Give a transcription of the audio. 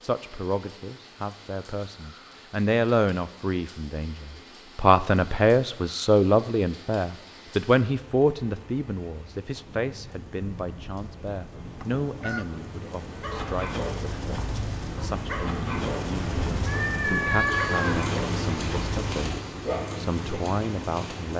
Such prerogatives have their persons, and they alone are free from danger. Parthenopaeus was so lovely and fair, that when he fought in the Theban wars, if his face had been by chance bare, no enemy would offer to strike off the flesh. Such angels are easy women, who catch Chlamydes with some kiss her face, some twine about her